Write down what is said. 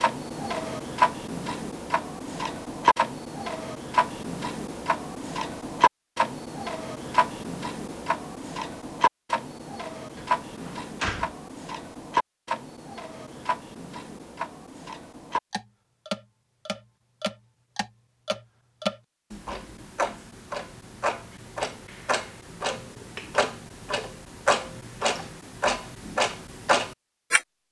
(no speech)